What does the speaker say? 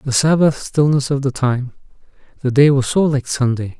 The Sabbath stillness of the time. The day was so like Sunday.